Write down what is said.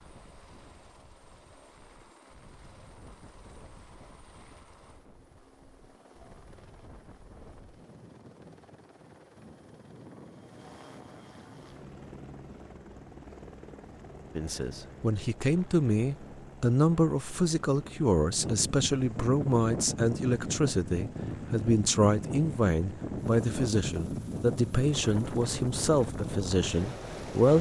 When he came to me, a number of physical cures, especially bromides and electricity, had been tried in vain by the physician. That the patient was himself a physician, well